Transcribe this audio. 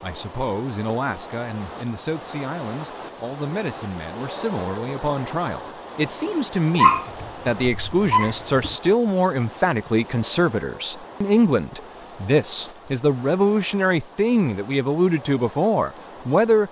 I suppose in Alaska and in the South Sea Islands, all the medicine men were similarly upon trial. It seems to me that the exclusionists are still more emphatically conservators. In England, this is the revolutionary thing that we have alluded to before. Whether